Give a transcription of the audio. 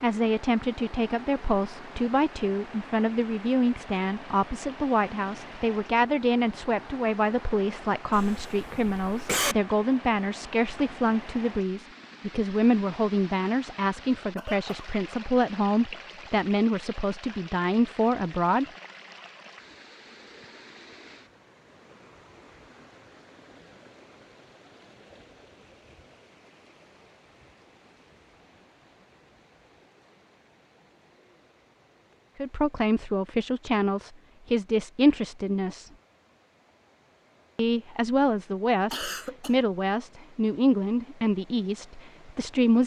as they attempted to take up their posts 2 by 2 in front of the reviewing stand opposite the White House. They were gathered in and swept away by the police like common street criminals, their golden banners scarcely flung to the breeze. Because women were holding banners asking for the precious principle at home that men were supposed to be dying for abroad? Could proclaim through official channels his disinterestedness. As well as the West, Middle West, New England, and the East, the stream was